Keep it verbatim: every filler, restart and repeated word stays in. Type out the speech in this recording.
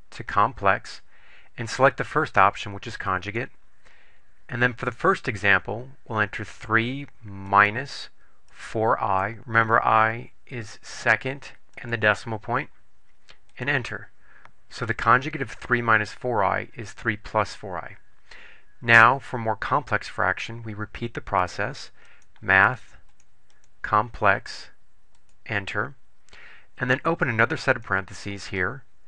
to complex and select the first option, which is conjugate. And then for the first example, we'll enter three minus four i. Remember, I is second and the decimal point, and enter. So the conjugate of three minus four i is three plus four i. Now, for more complex fraction, we repeat the process. Math, complex, enter, and then open another set of parentheses here,